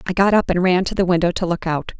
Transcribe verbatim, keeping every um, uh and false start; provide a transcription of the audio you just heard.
I got up and ran to the window to look out.